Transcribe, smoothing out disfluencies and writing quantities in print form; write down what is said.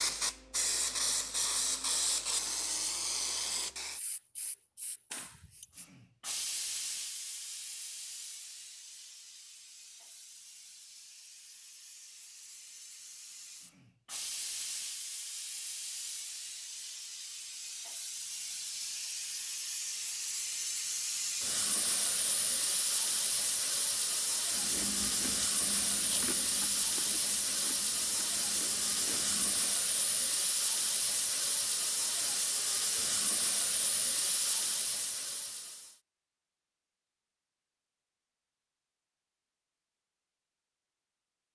(no speech)